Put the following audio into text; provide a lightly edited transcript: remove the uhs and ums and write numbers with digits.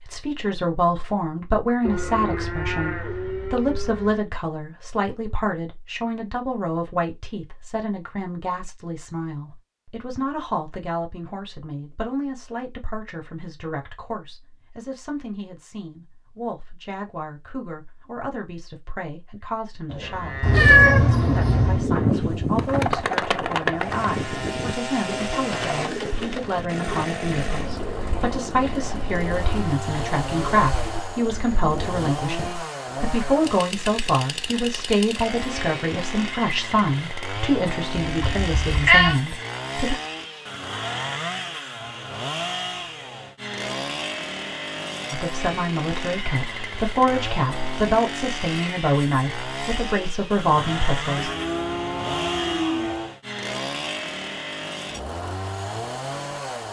Its features are well formed, but wearing a sad expression. The lips of livid color, slightly parted, showing a double row of white teeth set in a grim, ghastly smile. It was not a halt the galloping horse had made, but only a slight departure from his direct course, as if something he had seen, wolf, jaguar, cougar, or other beast of prey, had caused him to shout. It was conducted by signs which, although obscure to the ordinary eye, were to him intelligible, the painted lettering upon the fingerpost. But despite his superior attainments in attracting craft, he was compelled to relinquish it. But before going so far, he was stayed by the discovery of some fresh sign, too interesting to be carelessly examined. Of semi-military cut, the forage cap, the belt sustaining a bowie knife, with a brace of revolving pistols.